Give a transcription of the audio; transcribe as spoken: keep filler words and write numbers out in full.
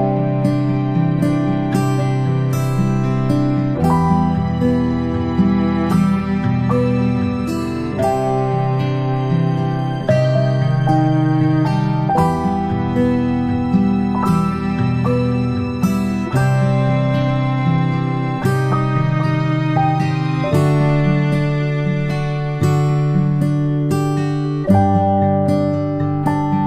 (no speech)